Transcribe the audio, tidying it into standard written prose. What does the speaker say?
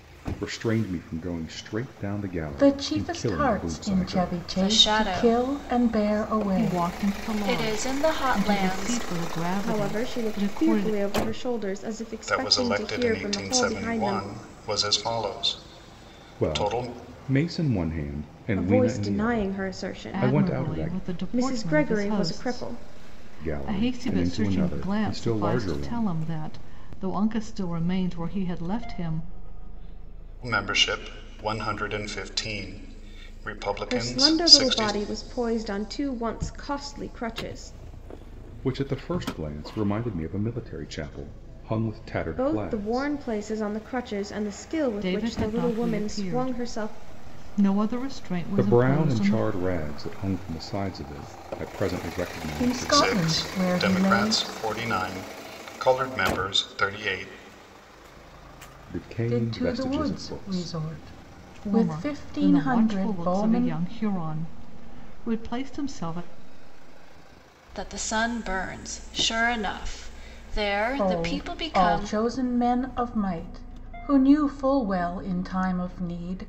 restrained me from going straight down the gallery. The chiefest hearts in Chevy Chase to kill and bear away. He walked into the lawn. It is in the Hotlands. However, she looked fearfully over her shoulders as if expecting to hear from the hall behind them. Was as follows. Well, Mace in one hand and Lena in the denying her assertion. I went out of that. Mrs. Gregory was a cripple. A hasty but searching glance sufficed to tell him that, though Uncas still remained where he had left him. Membership 115. Republicans 60. Her slender little body was poised on two once costly crutches, which at the first glance reminded me of a military chapel, hung with tattered flags. Both the worn places on the crutches and the skill with which the little woman swung herself. No other restraint was the brown and charred rags that hung from the sides of it I presently recognized. In Scotland, 6. Democrats 49. Colored members 38. Decaying vestiges of books. Resort, with 1,500 bowmen. A young Huron, who had placed himself at that the sun burns. Sure enough, there the people become all chosen men of might, who knew full well in time of need